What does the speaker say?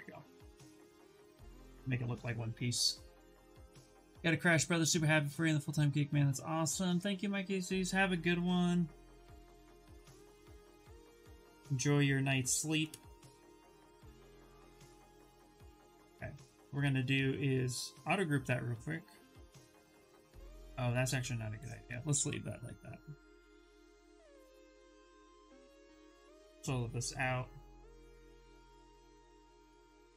There we go. Make it look like one piece. Got a Crash Brothers, super happy for you in the full-time geek, man. That's awesome. Thank you, Mikey C's. Have a good one. Enjoy your night's sleep. Okay. What we're gonna do is auto group that real quick. Oh, that's actually not a good idea. Let's leave that like that. Pull this out.